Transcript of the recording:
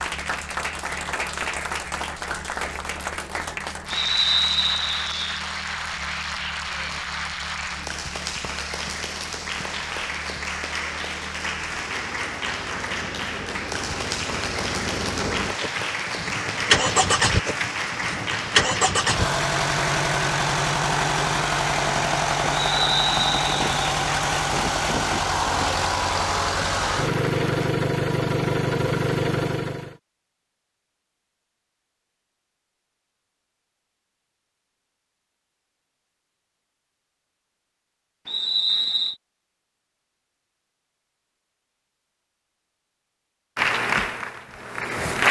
(no speech)